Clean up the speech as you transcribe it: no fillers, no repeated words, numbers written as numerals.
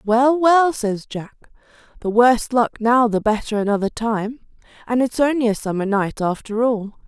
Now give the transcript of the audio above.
"Well, well," says Jack, "the worse luck now the better another time, and it's only a summer night after all.